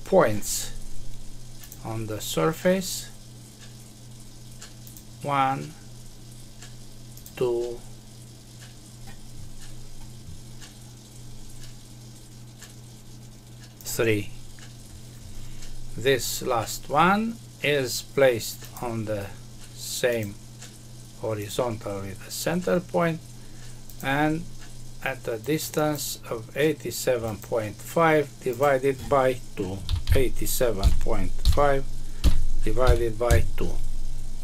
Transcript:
points on the surface. 1, 2, 3. This last one is placed on the same horizontal with the center point and at a distance of 87.5 divided by 2. 87.5 divided by 2.